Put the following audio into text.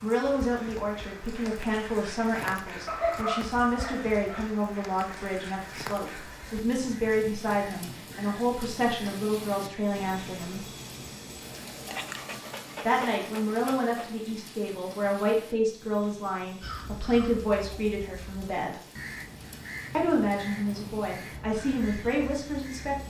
Marilla was out in the orchard picking a panful of summer apples when she saw Mr. Barry coming over the log bridge and up the slope, with Mrs. Barry beside him and a whole procession of little girls trailing after him. That night, when Marilla went up to the east gable, where a white-faced girl was lying, a plaintive voice greeted her from the bed. I try to imagine him as a boy. I see him with gray whiskers and spectacles.